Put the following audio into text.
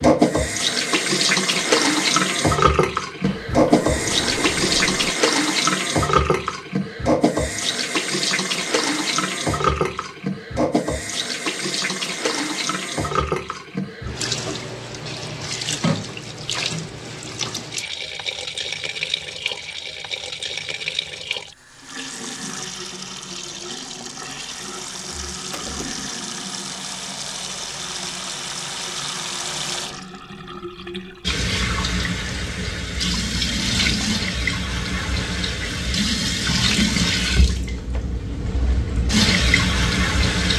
(no speech)